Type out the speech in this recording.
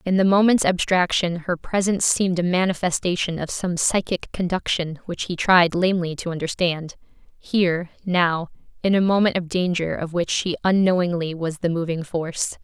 In the moment's abstraction, her presence seemed a manifestation of some psychic conduction which he tried lamely to understand. Here, now, in a moment of danger of which she unknowingly was the moving force.